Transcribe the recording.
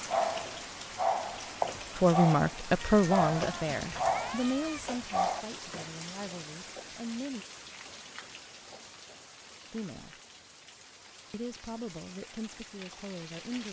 For remarked, a prolonged affair. The males sometimes fight together in rivalry, and many female. It is probable that conspicuous colors are injured.